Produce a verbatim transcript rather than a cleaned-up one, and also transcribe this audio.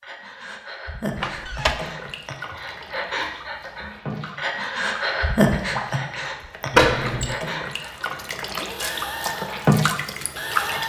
(no speech)